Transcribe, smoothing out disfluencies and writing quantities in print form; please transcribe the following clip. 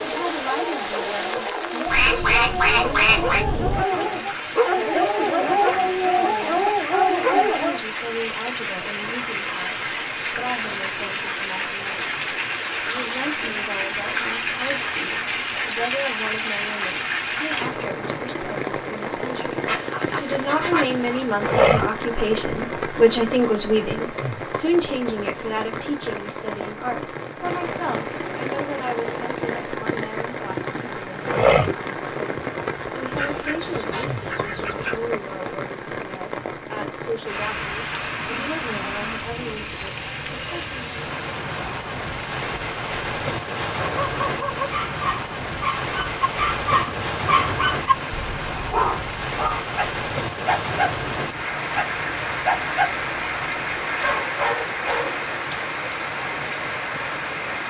Many months of her occupation, which I think was weaving, soon changing it for that of teaching and studying art. For myself, I know that I was sent in upon my own thoughts to her. We had occasional glimpses into this holy world of life at social gatherings, and never that I had ever reached it, except